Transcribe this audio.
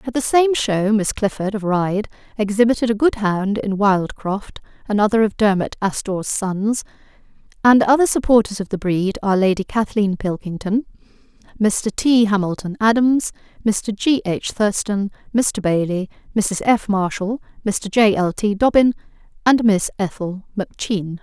At the same show, Miss Clifford of Ryde exhibited a good hound in Wildcroft, another of Dermot Astor's sons, and other supporters of the breed are Lady Kathleen Pilkington, Mr. T. Hamilton Adams, Mr. G. H. Thurston, Mr. Bailey, Mrs. F. Marshall, Mr. J. L. T. Dobbin, and Miss Ethel McCheyne.